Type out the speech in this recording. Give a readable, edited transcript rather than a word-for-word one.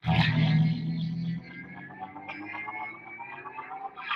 (no speech)